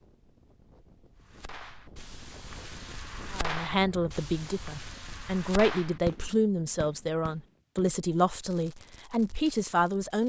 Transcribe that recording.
The handle of the Big Dipper, and greatly did they plume themselves thereon, Felicity loftily, and Peter's father was only